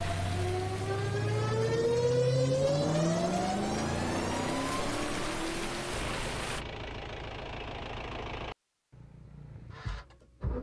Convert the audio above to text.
(no speech)